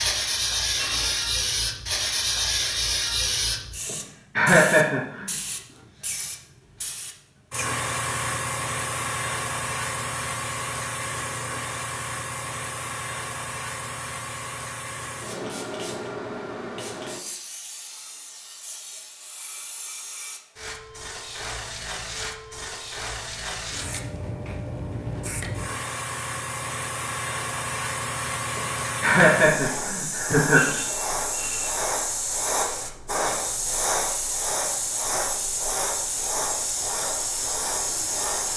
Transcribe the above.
(no speech)